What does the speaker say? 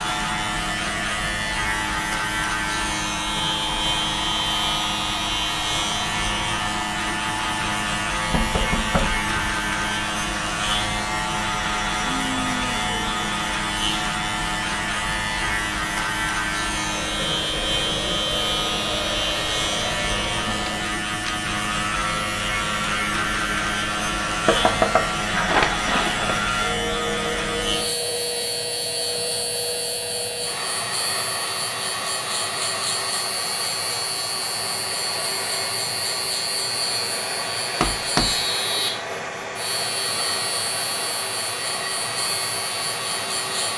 (no speech)